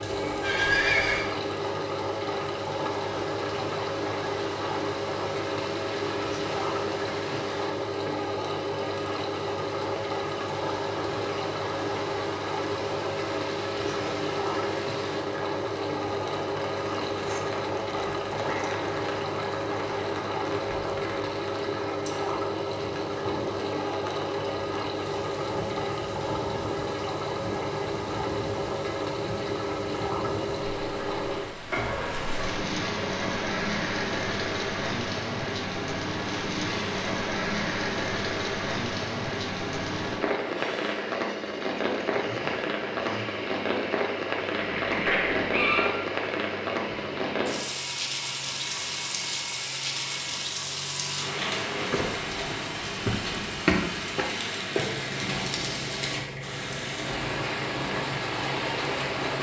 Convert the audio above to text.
(no speech)